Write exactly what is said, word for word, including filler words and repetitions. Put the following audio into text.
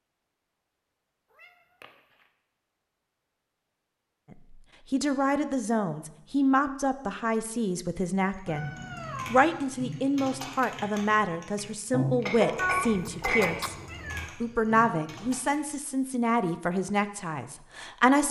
He derided the zones. He mopped up the high seas with his napkin. Right into the inmost heart of a matter does her simple wit seem to pierce. Upernavik, who sends to Cincinnati for his neckties, and I